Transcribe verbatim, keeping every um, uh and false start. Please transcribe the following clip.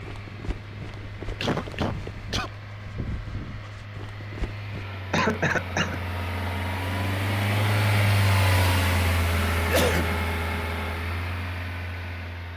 (no speech)